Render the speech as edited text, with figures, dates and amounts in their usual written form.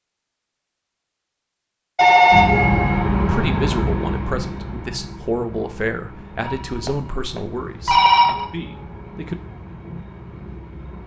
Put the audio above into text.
Pretty miserable one at present, with this horrible affair added to his own personal worries. B. They could